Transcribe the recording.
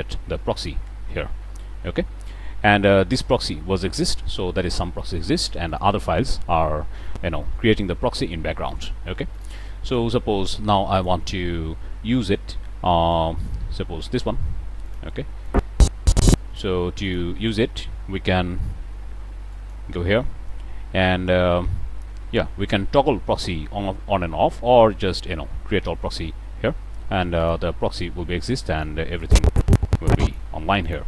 the proxy here. Okay, and this proxy was exist, so that is some proxy exist, and other files are creating the proxy in background. Okay, so suppose now I want to use it, suppose this one. Okay, so to use it we can go here and yeah, we can toggle proxy on and off, or just create all proxy here, and the proxy will be exist and everything will be online here.